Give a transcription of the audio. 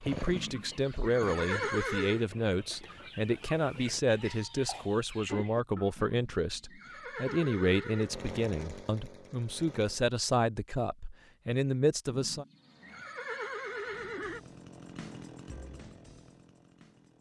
He preached extemporarily with the aid of notes, and it cannot be said that his discourse was remarkable for interest, at any rate in its beginning. And Umsuka set aside the cup, and in the midst of a